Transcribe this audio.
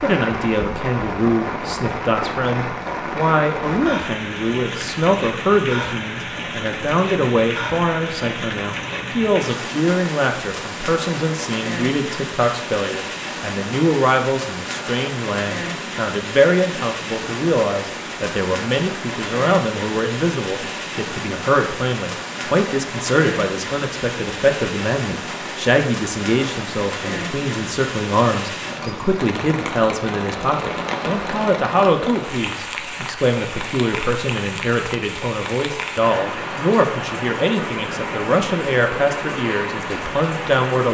Get an idea of a kangaroo, sniffed Dot's friend. Why, a real kangaroo would have smelt or heard those humans and have bounded away far out of sight by now. Peals of jeering laughter from persons unseen greeted Tik-Tok's failure, and the new arrivals in the strange land found it very uncomfortable to realize that there were many creatures around them who were invisible, yet could be heard plainly. Quite disconcerted by this unexpected effect of the magnet, Shaggy disengaged himself from the Queen's encircling arms, then quickly hid the talisman in his pocket. "Don't call it the hollow tooth, please," exclaimed the peculiar person in an irritated tone of voice. Nor could she hear anything except the rush of air past her ears as they plunged downward